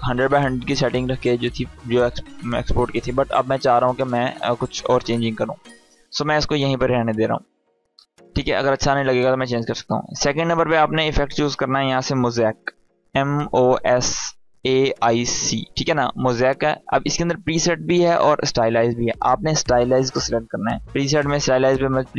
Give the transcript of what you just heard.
100/100 की सेटिंग रख के जो थी, जो एक्सपोर्ट की थी, बट अब मैं चाह रहा हूँ कि मैं कुछ और चेंजिंग करूँ। सो मैं इसको यहीं पर रहने दे रहा हूँ, ठीक है। अगर अच्छा नहीं लगेगा तो मैं चेंज कर सकता हूँ। सेकंड नंबर पे आपने इफेक्ट चूज़ करना है यहाँ से मोज़ेक, MOSAIC, ठीक है ना, मोज़ेक है। अब इसके अंदर प्रीसेट भी है और स्टाइलाइज भी है। आपने स्टाइलाइज को सिलेक्ट करना है। प्रीसेट में स्टाइलाइज पे मत